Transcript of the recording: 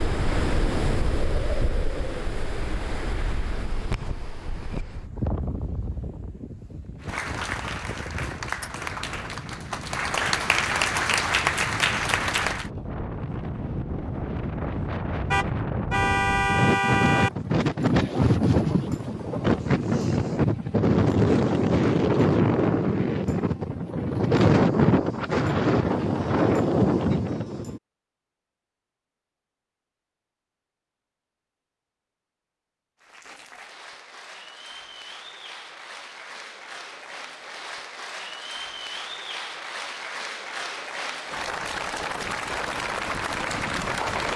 (no speech)